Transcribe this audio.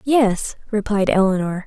"Yes," replied Eleanor.